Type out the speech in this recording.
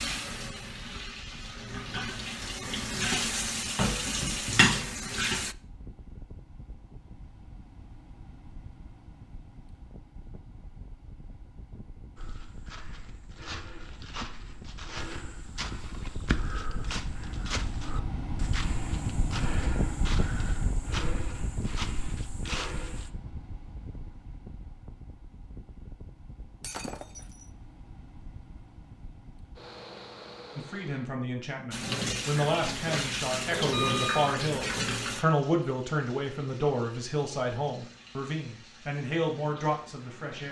Freed him from the enchantment. When the last cannon shot echoed over the far hill, Colonel Woodville turned away from the door of his hillside home, ravine, and inhaled more draughts of the fresh air.